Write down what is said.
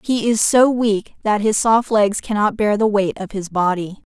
He is so weak that his soft legs cannot bear the weight of his body.